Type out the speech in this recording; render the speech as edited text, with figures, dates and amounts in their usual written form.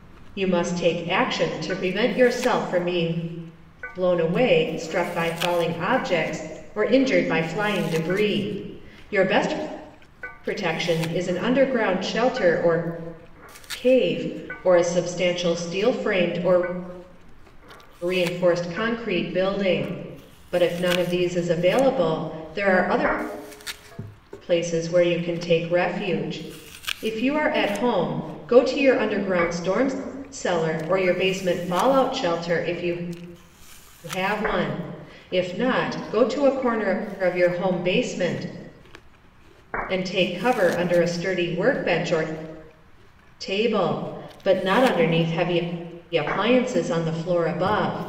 You must take action to prevent yourself from being blown away, struck by falling objects, or injured by flying debris. Your best protection is an underground shelter or cave, or a substantial steel-framed or reinforced concrete building. But if none of these is available, there are other places where you can take refuge. If you are at home, go to your underground storm cellar or your basement fallout shelter if you have one. If not, go to a corner of your home basement and take cover under a sturdy workbench or table, but not underneath heavy appliances on the floor above.